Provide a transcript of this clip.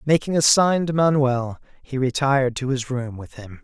Making a sign to Manuel, he retired to his room with him.